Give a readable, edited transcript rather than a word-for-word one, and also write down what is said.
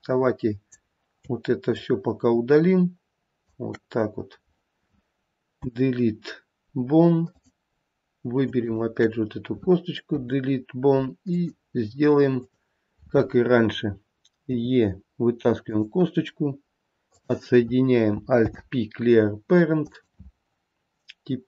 Давайте вот это все пока удалим. Вот так вот. Delete bone. Выберем опять же вот эту косточку Delete bone и сделаем как и раньше. E. Вытаскиваем косточку. Отсоединяем Alt-P Clear Parent.